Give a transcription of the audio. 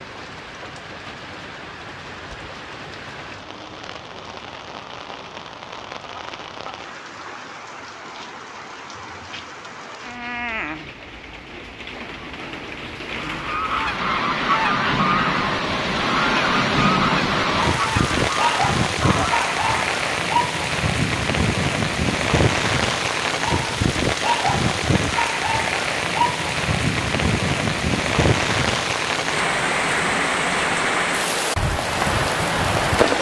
(no speech)